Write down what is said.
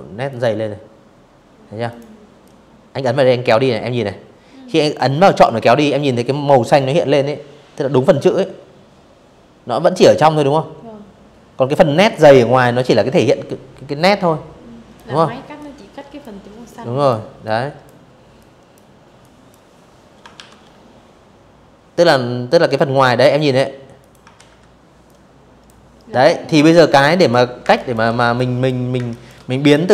nét dày lên này. Thấy chưa? Anh ấn vào đây anh kéo đi này, em nhìn này. Khi anh ấn vào chọn và kéo đi, em nhìn thấy cái màu xanh nó hiện lên ấy, tức là đúng phần chữ ấy. Nó vẫn chỉ ở trong thôi đúng không? Còn cái phần nét dày ở ngoài nó chỉ là cái thể hiện cái nét thôi. Đúng không? Máy cắt nó chỉ cắt cái phần chữ màu xanh. Đúng rồi, đấy. Tức là cái phần ngoài đấy em nhìn đấy. Đấy, thì bây giờ cái để mà cách để mà mình biến từ